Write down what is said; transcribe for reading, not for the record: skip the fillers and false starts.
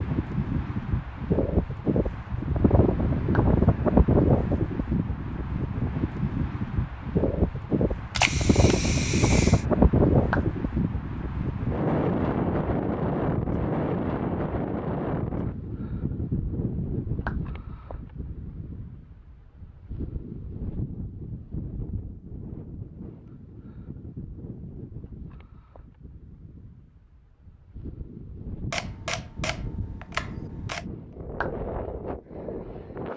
(no speech)